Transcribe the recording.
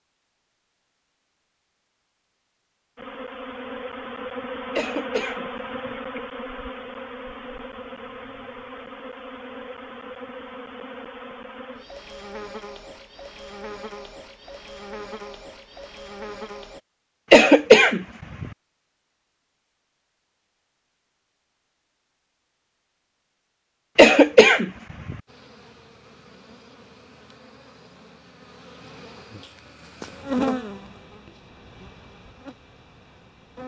(no speech)